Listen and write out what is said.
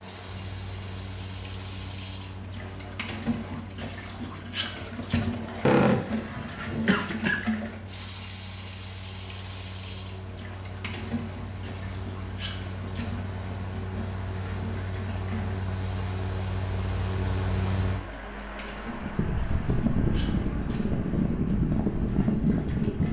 (no speech)